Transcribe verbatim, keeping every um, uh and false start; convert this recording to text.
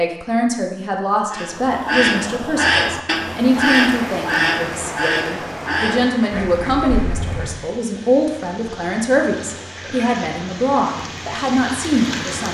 Clarence Hervey had lost his bet was Mister Percival's, and he came to thank him for his civility. The gentleman who accompanied Mister Percival was an old friend of Clarence Hervey's. He had met him abroad, but had not seen him for some